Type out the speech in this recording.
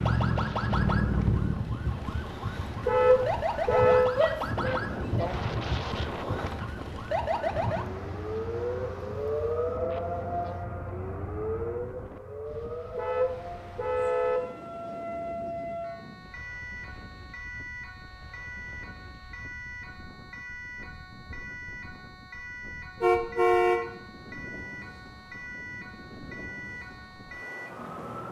(no speech)